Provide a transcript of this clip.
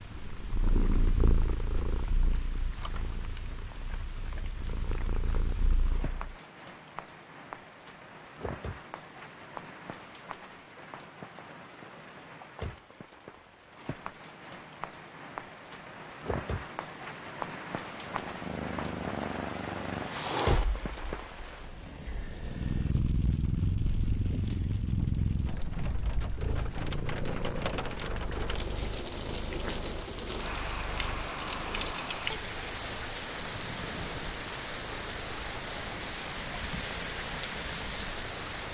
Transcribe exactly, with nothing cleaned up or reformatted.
(no speech)